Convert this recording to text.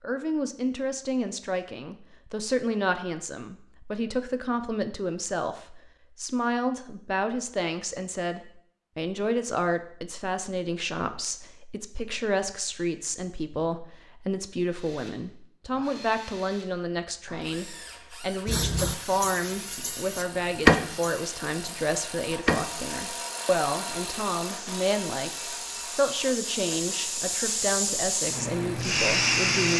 Irving was interesting and striking, though certainly not handsome, but he took the compliment to himself, smiled, bowed his thanks, and said, "I enjoyed its art, its fascinating shops, its picturesque streets and people, and its beautiful women." Tom went back to London on the next train, and reached the farm with our baggage before it was time to dress for the 8 o'clock dinner. Well, and Tom, manlike, felt sure the change, a trip down to Essex and new people, would do me